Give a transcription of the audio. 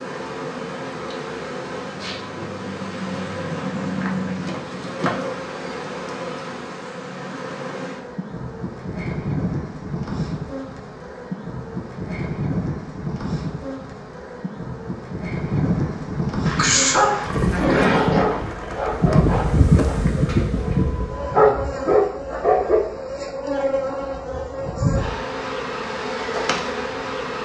(no speech)